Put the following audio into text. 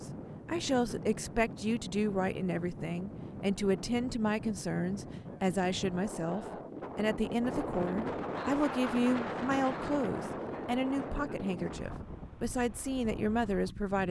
I shall expect you to do right in everything, and to attend to my concerns as I should myself, and at the end of the quarter I will give you my old clothes and a new pocket handkerchief, besides seeing that your mother is provided